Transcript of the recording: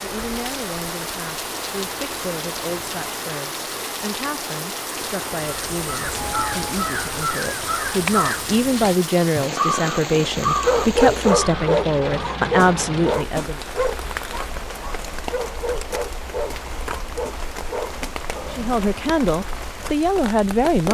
But even there the landing passed through a thick wood of old Scotch firs, and Catherine, struck by its gloominess, and eager to enter it, could not, even by the general's disapprobation, be kept from stepping forward, absolutely evident. She held her candle. The yellow had very much